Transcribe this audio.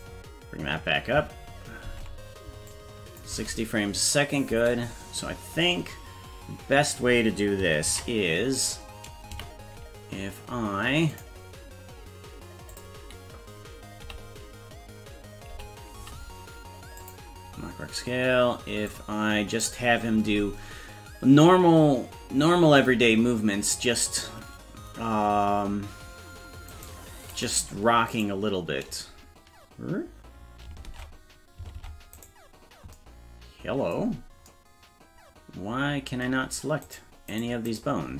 Bring that back up. 60 frames a second, good. So I think the best way to do this is if I mark scale, if I just have him do normal everyday movements, just rocking a little bit. Hello. Why can I not select any of these bones?